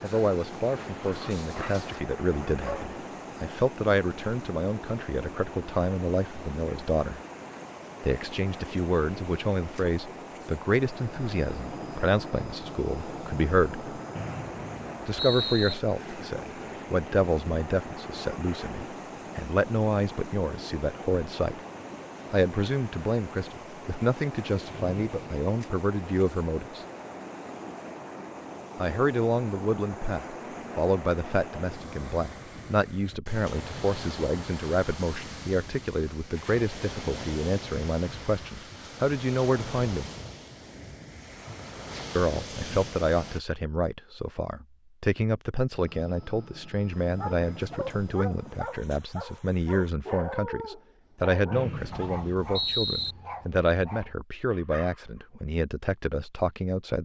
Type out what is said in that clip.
Although I was far from foreseeing the catastrophe that really did happen, I felt that I had returned to my own country at a critical time in the life of the miller's daughter. They exchanged a few words, of which only the phrase, "the greatest enthusiasm," pronounced by Mrs. Gould, could be heard. "Discover for yourself," he said, "what devils my deafness has set loose in me, and let no eyes but yours see that horrid sight." I had presumed to blame Cristel, with nothing to justify me but my own perverted view of her motives. I hurried along the woodland path, followed by the fat domestic in black. Not used apparently to force his legs into rapid motion, he articulated with the greatest difficulty in answering my next question. "How did you know where to find me?" After all, I felt that I ought to set him right, so far. Taking up the pencil again, I told this strange man that I had just returned to England after an absence of many years in foreign countries, that I had known Cristel when we were both children, and that I had met her purely by accident when he had detected us talking outside